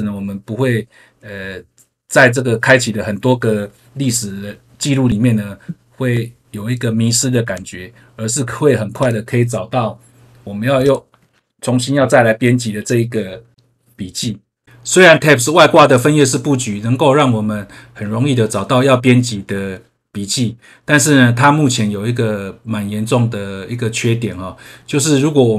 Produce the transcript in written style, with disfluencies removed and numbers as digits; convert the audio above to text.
我们不会在这个开启的很多个历史记录里面呢，会有一个迷失的感觉，而是会很快的可以找到我们要重新再来编辑的这一个笔记。虽然 Tabs 外挂的分页式布局能够让我们很容易的找到要编辑的笔记，但是呢，它目前有一个蛮严重的一个缺点就是如果